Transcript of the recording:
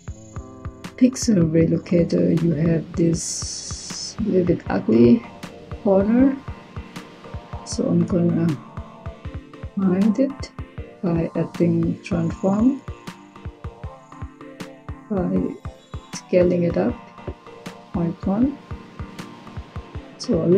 pixel relocator, you have this little bit ugly corner, so I'm gonna hide it by adding transform, by scaling it up 0.1. So